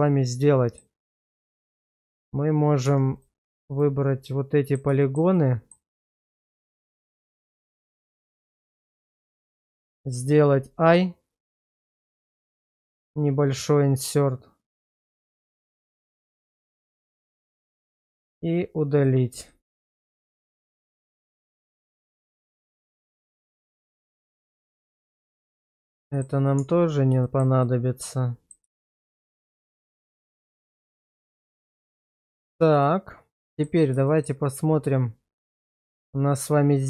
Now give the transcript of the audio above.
вами сделать? Мы можем выбрать вот эти полигоны, сделать I, небольшой insert и удалить. Это нам тоже не понадобится. Так, теперь давайте посмотрим. У нас с вами